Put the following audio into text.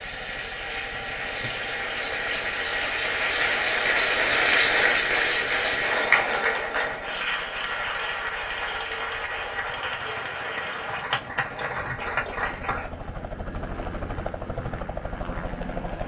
(no speech)